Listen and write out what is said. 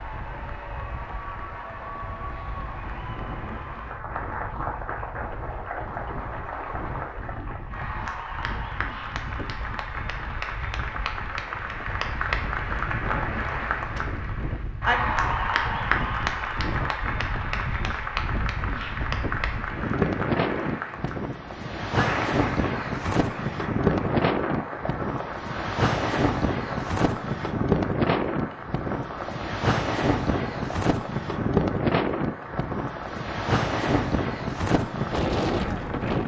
(no speech)